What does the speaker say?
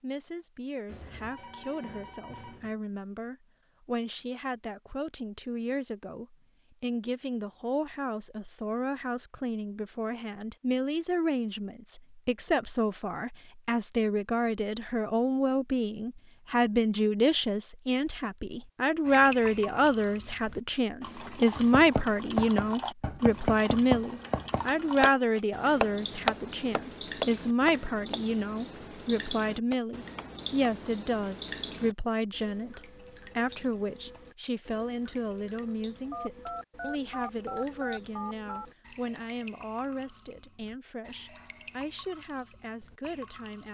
Mrs. Beers half killed herself, I remember, when she had that quilting 2 years ago, in giving the whole house a thorough house cleaning beforehand. Milly's arrangements, except so far as they regarded her own well-being, had been judicious and happy. "I'd rather the others had the chance. It's my party, you know," replied Milly. "I'd rather the others had the chance. It's my party, you know," replied Milly. "Yes, it does," replied Janet, after which she fell into a little musing fit. "Only have it over again now, when I am all rested and fresh. I should have as good a time